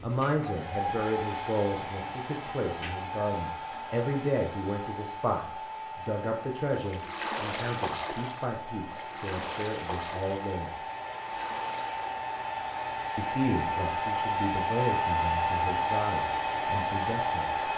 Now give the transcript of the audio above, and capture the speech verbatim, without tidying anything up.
A miser had buried his gold in a secret place in his garden. Every day he went to the spot, dug up the treasure, and counted it piece by piece to make sure it was all there. He feared lest he should be devoted to him to his side and forget him.